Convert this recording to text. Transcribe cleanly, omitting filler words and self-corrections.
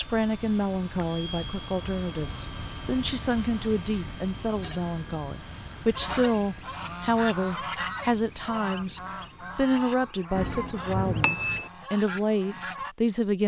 frantic and melancholy by quick alternatives. Then she sunk into a deep and settled melancholy, which still, however, has at times been interrupted by fits of wildness, and of late these have again